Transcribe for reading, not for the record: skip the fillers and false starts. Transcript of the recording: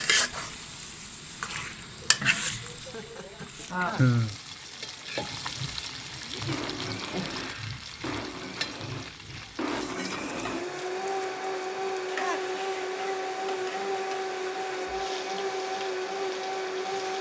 (no speech)